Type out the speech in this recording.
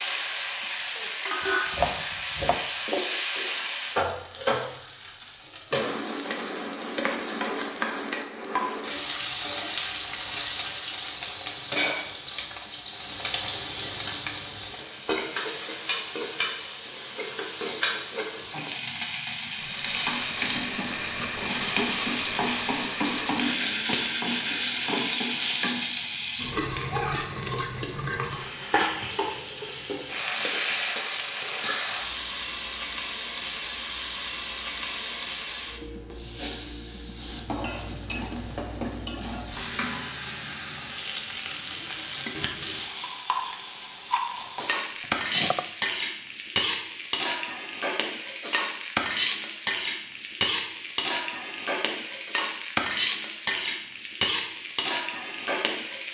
(no speech)